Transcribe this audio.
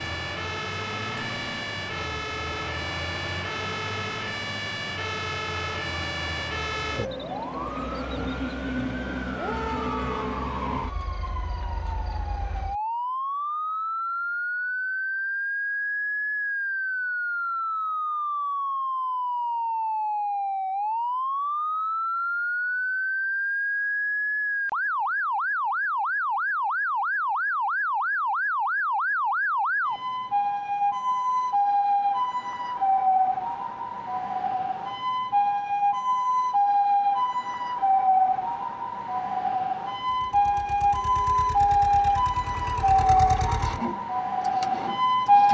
(no speech)